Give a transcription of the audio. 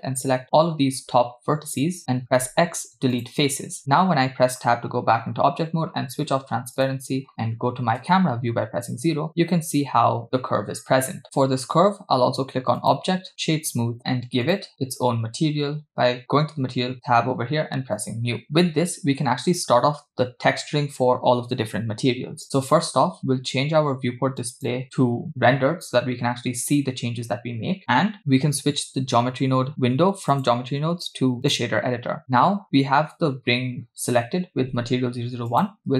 and select all of these top vertices and press X to delete faces. Now when I press tab to go back into object mode and switch off transparency and go to my camera view by pressing 0, you can see how the curve is present. For this curve, I'll also click on Object, Shade Smooth, and give it its own material by going to the Material tab over here and pressing New. With this, we can actually start off the texturing for all of the different materials. So first off, we'll change our viewport display to rendered so that we can actually see the changes that we make, and we can switch the geometry node window from geometry nodes to the shader editor. Now we have the ring selected with material 001. We'll